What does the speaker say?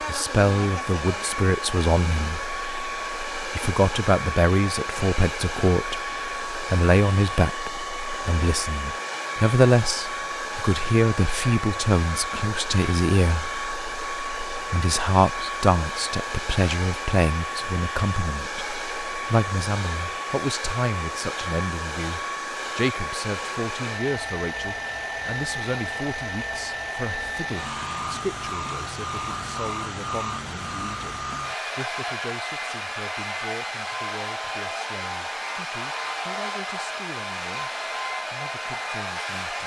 The spell of the wood spirits was on him. He forgot about the berries at 4d a quart, and lay on his back and listened. Nevertheless, he could hear the feeble tones close to his ear, and his heart danced at the pleasure of playing to an accompaniment. Like Mizamara, what was time with such an end in view? Jacob served 14 years for Rachel, and this was only 40 weeks for a fiddle. Scriptural Joseph had been sold as a bondman into Egypt. This little Joseph seemed to have been brought into the world to be a slave. Pappy, don't I go to school anymore? Another could things matter.